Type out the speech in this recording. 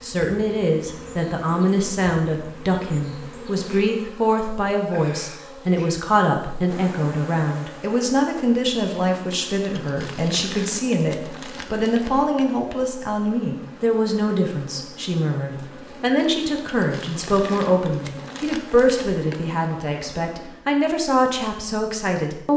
Certain it is that the ominous sound of "duckin" was breathed forth by a voice, and it was caught up and echoed around. It was not a condition of life which fitted her, and she could see in it, but in the falling and hopeless ennui. There was no difference, she murmured. And then she took courage and spoke more openly. He'd have burst with it if he hadn't, I expect. I never saw a chap so excited.